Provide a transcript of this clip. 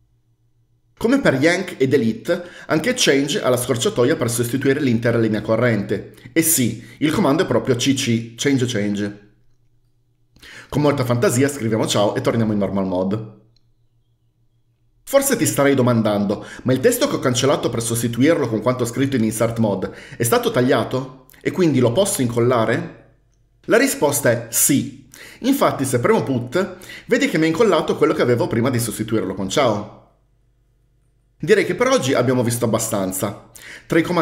Come per Yank ed Elite, anche Change ha la scorciatoia per sostituire l'intera linea corrente. E sì, il comando è proprio CC, Change. Con molta fantasia scriviamo ciao e torniamo in normal mode. Forse ti starai domandando, ma il testo che ho cancellato per sostituirlo con quanto scritto in Insert Mode è stato tagliato? E quindi lo posso incollare? La risposta è sì. Infatti se premo Put, vedi che mi ha incollato quello che avevo prima di sostituirlo con ciao. Direi che per oggi abbiamo visto abbastanza. Tra i comandi